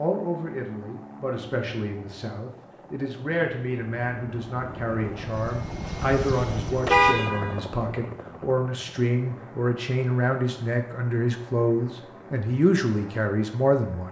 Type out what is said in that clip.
All over Italy, but especially in the south, it is rare to meet a man who does not carry a charm either on his watch chain or in his pocket, or on a string or a chain around his neck under his clothes, and he usually carries more than one.